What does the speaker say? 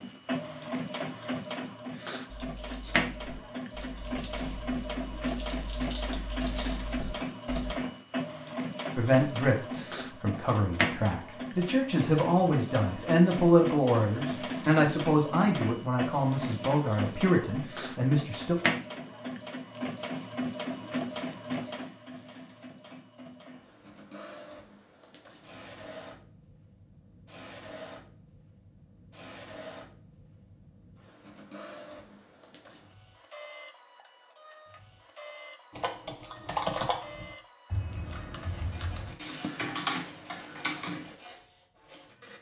Prevent drifts from covering the track. The churches have always done it, and the political orators, and I suppose I do it when I call Mrs. Bogart a Puritan and Mr.